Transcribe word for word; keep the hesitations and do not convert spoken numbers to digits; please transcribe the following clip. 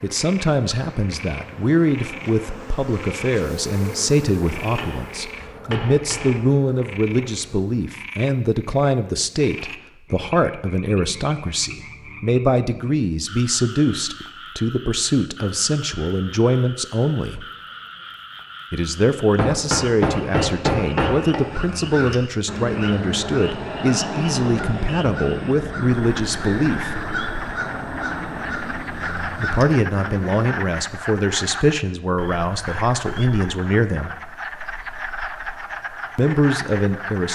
It sometimes happens that, wearied with public affairs and sated with opulence, amidst the ruin of religious belief and the decline of the state, the heart of an aristocracy may by degrees be seduced to the pursuit of sensual enjoyments only. It is therefore necessary to ascertain whether the principle of interest rightly understood is easily compatible with religious belief. The party had not been long at rest before their suspicions were aroused that hostile Indians were near them. Members of an aristocracy